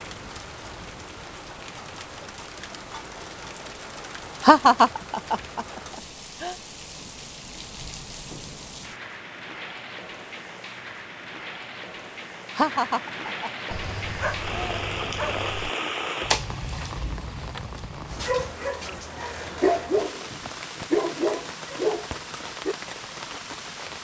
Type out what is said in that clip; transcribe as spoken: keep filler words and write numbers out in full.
(no speech)